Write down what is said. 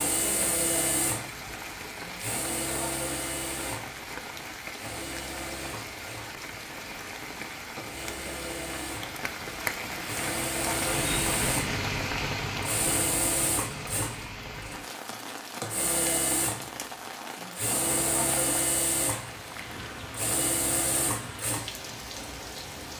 (no speech)